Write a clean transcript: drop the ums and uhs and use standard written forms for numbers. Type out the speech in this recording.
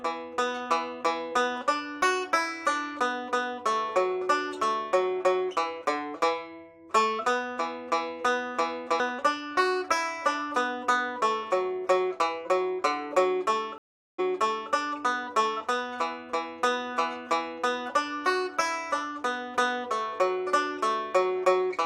(no speech)